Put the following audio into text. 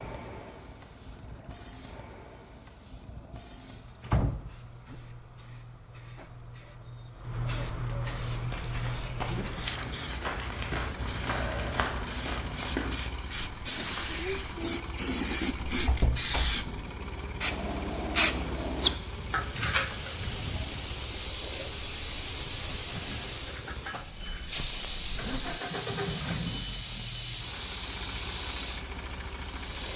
(no speech)